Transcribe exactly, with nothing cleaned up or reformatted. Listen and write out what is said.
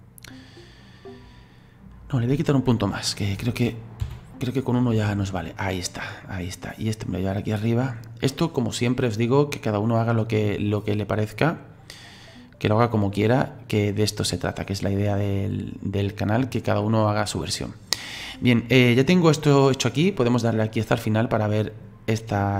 No, le voy a quitar un punto más, que creo que creo que con uno ya nos vale. Ahí está, ahí está. Y este me lo voy a llevar aquí arriba. Esto, como siempre os digo, que cada uno haga lo que, lo que le parezca, que lo haga como quiera, que de esto se trata, que es la idea del, del canal, que cada uno haga su versión. Bien, eh, ya tengo esto hecho aquí, podemos darle aquí hasta el final para ver esta